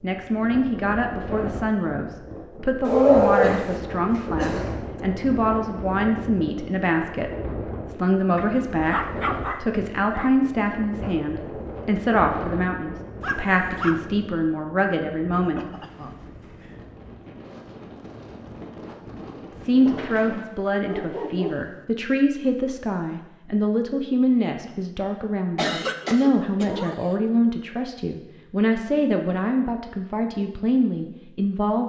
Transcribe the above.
Next morning he got up before the sun rose, put the holy water into a strong flask, and 2 bottles of wine and some meat in a basket, slung them over his back, took his alpine staff in his hand, and set off for the mountains. The path became steeper and more rugged every moment. It seemed to throw his blood into a fever. The trees hid the sky, and the little human nest was dark around them. I know how much I have already learned to trust you when I say that what I am about to confide to you plainly involves